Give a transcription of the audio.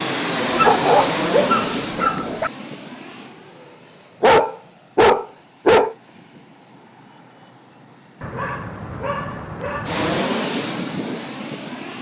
(no speech)